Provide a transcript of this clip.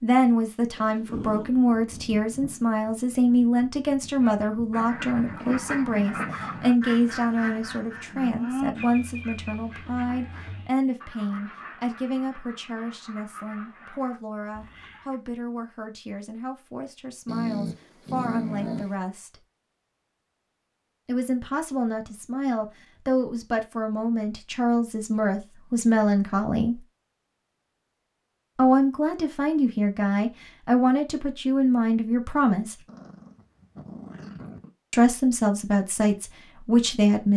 Then was the time for broken words, tears, and smiles as Amy leant against her mother, who locked her in a close embrace and gazed on her in a sort of trance, at once of maternal pride and of pain, at giving up her cherished nestling. Poor Laura! How bitter were her tears, and how forced her smiles, far unlike the rest. It was impossible not to smile, though it was but for a moment. Charles's mirth was melancholy. "Oh, I'm glad to find you here, Guy. I wanted to put you in mind of your promise." Stressed themselves about sights which they had missed.